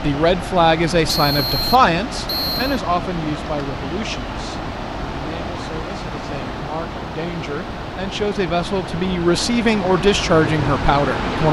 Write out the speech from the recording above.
The red flag is a sign of defiance and is often used by revolutionists. In naval service, it is a mark of danger and shows a vessel to be receiving or discharging her powder.